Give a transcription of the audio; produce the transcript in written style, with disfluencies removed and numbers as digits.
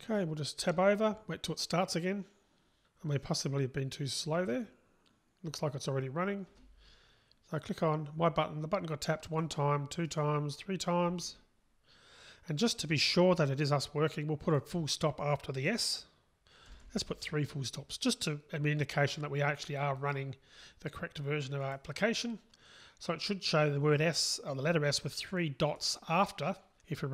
Okay, we'll just tab over, wait till it starts again. I may possibly have been too slow there. Looks like it's already running. So I click on my button. The button got tapped 1 time, 2 times, 3 times. And just to be sure that it is us working, we'll put a full stop after the S. Let's put 3 full stops, just to an indication that we actually are running the correct version of our application. So it should show the word S, or the letter S, with 3 dots after. If we